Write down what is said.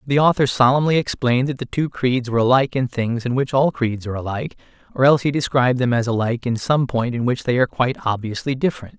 The author solemnly explained that the two creeds were alike in things in which all creeds are alike, or else he described them as alike in some point in which they are quite obviously different.